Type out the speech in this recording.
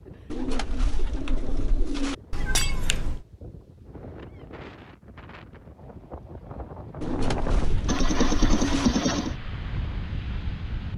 (no speech)